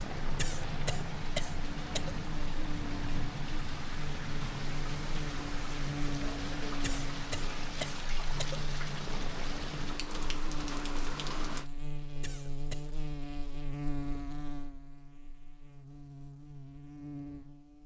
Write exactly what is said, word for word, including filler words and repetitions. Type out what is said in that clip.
(no speech)